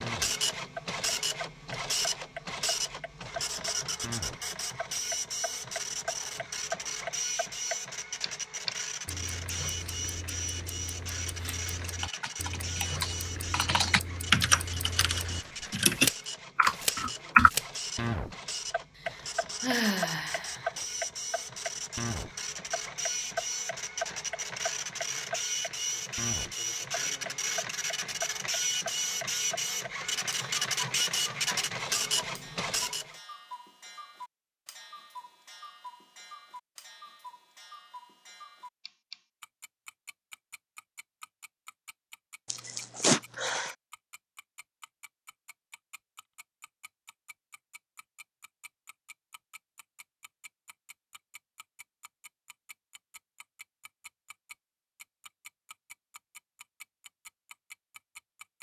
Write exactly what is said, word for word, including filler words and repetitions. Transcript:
(no speech)